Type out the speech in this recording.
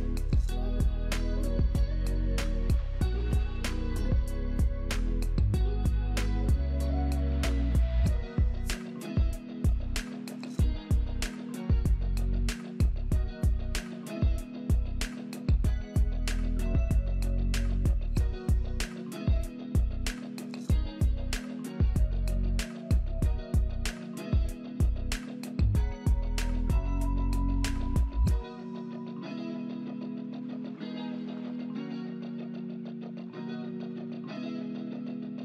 (no speech)